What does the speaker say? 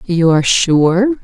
You're sure?